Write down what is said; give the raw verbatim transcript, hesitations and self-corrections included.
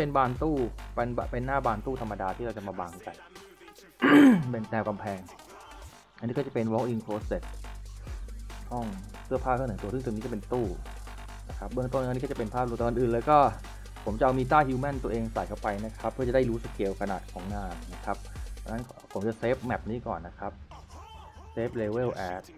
เป็นบานตู้เป็นเป็นหน้าบานตู้ธรรมดาที่เราจะมาบังกัน เป็นแนวกำแพงอันนี้ก็จะเป็น walk-in closet ห้องเสื้อผ้าเครื่องแต่งตัวซึ่งตรงนี้จะเป็นตู้นะครับเบื้องต้นอันนี้ก็จะเป็นภาพรวมตอนอื่นแล้วก็ผมจะเอามีต้าฮิวแมนตัวเองใส่เข้าไปนะครับเพื่อจะได้รู้สเกลขนาดของงานนะครับดังนั้นผมจะเซฟแมปนี้ก่อนนะครับเซฟเลเวลแอด